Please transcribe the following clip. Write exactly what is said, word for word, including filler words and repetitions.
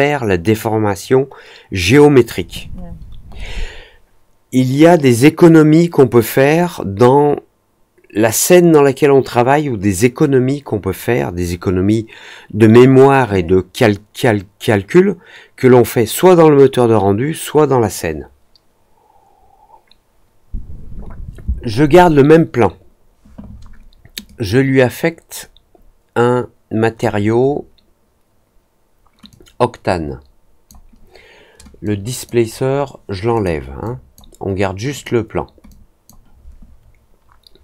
faire la déformation géométrique. Ouais. Il y a des économies qu'on peut faire dans la scène dans laquelle on travaille, ou des économies qu'on peut faire, des économies de mémoire et de cal cal calcul que l'on fait soit dans le moteur de rendu, soit dans la scène. Je garde le même plan. Je lui affecte un matériau octane. Le displacer, je l'enlève, hein. On garde juste le plan.